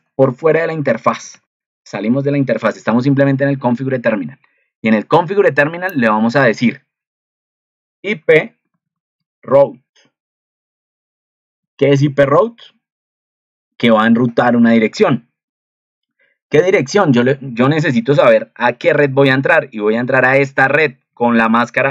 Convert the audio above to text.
por fuera de la interfaz. Salimos de la interfaz, estamos simplemente en el Configure Terminal. Y en el Configure Terminal le vamos a decir IP Route. ¿Qué es IP Route? Que va a enrutar una dirección. ¿Qué dirección? Yo necesito saber a qué red voy a entrar. Y voy a entrar a esta red con la máscara